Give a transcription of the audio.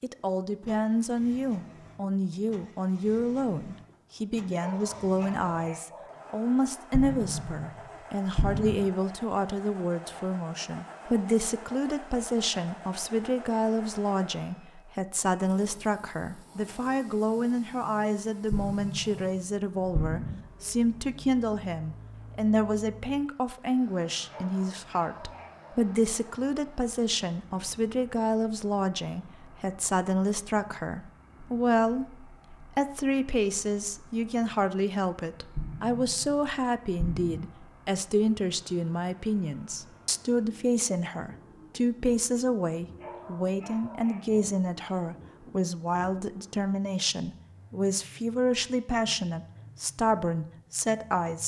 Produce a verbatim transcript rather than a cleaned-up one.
It all depends on you, on you, on you alone. He began with glowing eyes, almost in a whisper, and hardly able to utter the words for emotion. But the secluded position of Svidrigaïlov's lodging had suddenly struck her. The fire glowing in her eyes at the moment she raised the revolver seemed to kindle him, and there was a pang of anguish in his heart. But the secluded position of Svidrigaïlov's lodging had suddenly struck her. Well, at three paces you can hardly help it. I was so happy indeed as to interest you in my opinions. Stood facing her, two paces away, waiting and gazing at her with wild determination, with feverishly passionate, stubborn, set eyes.